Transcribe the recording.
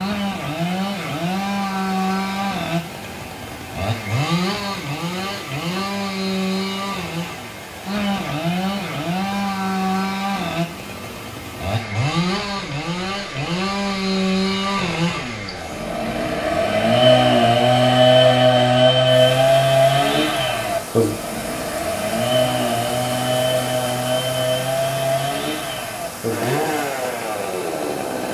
(no speech)